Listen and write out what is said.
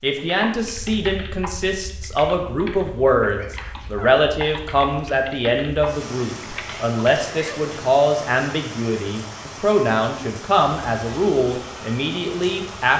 If the antecedent consists of a group of words, the relative comes at the end of the group. Unless this would cause ambiguity, the pronoun should come, as a rule, immediately after